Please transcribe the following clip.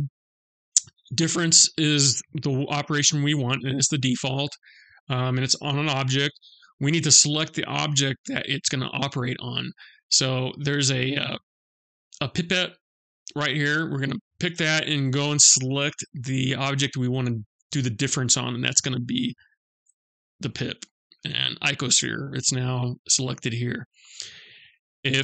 difference is the operation we want, and it's the default, and it's on an object. We need to select the object that it's going to operate on. So there's a pipette right here. We're going to pick that and go and select the object we want to do the difference on, and that's going to be the pip and icosphere. It's now selected here. If